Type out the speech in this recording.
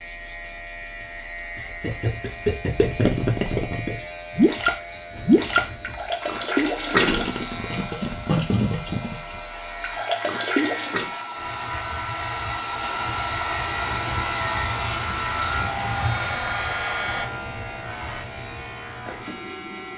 (no speech)